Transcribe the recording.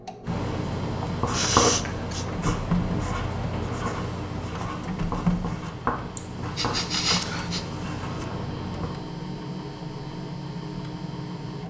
(no speech)